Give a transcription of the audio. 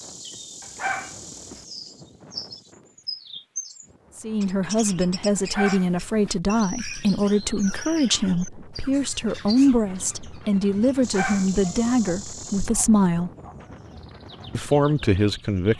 Seeing her husband hesitating and afraid to die, in order to encourage him, pierced her own breast and delivered to him the dagger with a smile. Conformed to his conviction.